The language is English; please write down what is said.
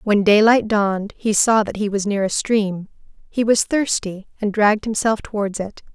When daylight dawned, he saw that he was near a stream. He was thirsty and dragged himself towards it.